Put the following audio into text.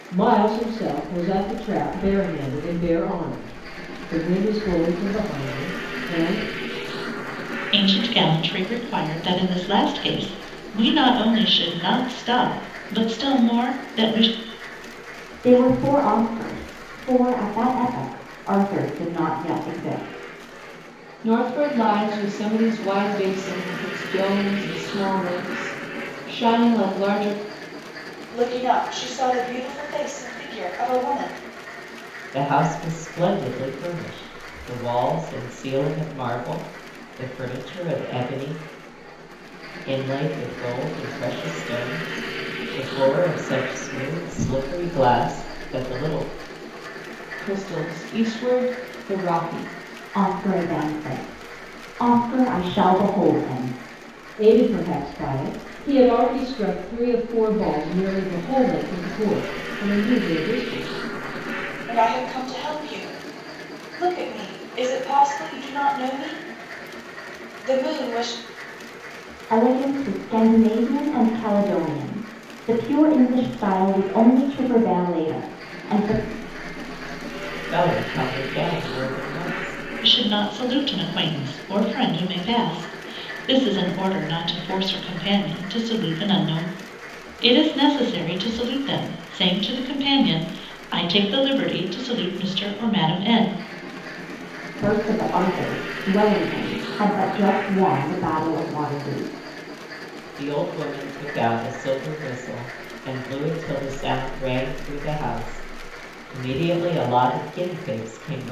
Miles himself was at the trap barehanded and bare-armed. The wind was blowing from behind him, and ancient gallantry required that in this last case, we not only should not stop, but still more, that we There were 4 Oscars, for at that epoch, Arthur did not yet exist. Northward lies Yosemite's wide basin with its domes and small lakes, shining like larger. Looking up, she saw the beautiful face and figure of a woman. The house was splendidly furnished, the walls and ceiling of marble, the furniture of ebony, inlaid with gold and precious stones, the floor of such smooth, slippery glass that the little crystals eastward, the rocky. Oscar advanced it. Oscar, I shall behold him. Aided perhaps by it, he had already struck 3 of 4 balls nearly the whole length of the court from a usual distance. And I have come to help you. Look at me. Is it possible you do not know me? The moon was elegant was Scandinavian and Caledonian. The pure English style was only to prevail later, and the fellow covered down more than once. We should not salute an acquaintance or friend who may pass. This is an order not to force her companion to salute an unknown. It is necessary to salute them, saying to the companion, I take the liberty to salute Mr. or Madam N. First of the Arthurs, Wellington had but just won the Battle of Waterloo. The old woman took out a silver whistle and blew it till the sound rang through the house. Immediately a lot of guinea pigs came